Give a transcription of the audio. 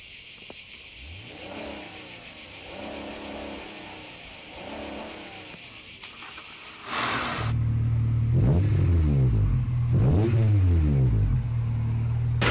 (no speech)